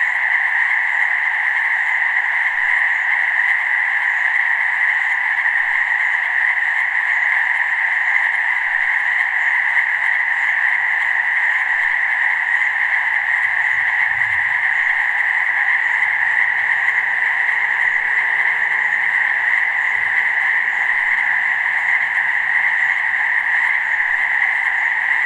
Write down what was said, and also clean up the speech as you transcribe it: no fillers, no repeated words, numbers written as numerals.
(no speech)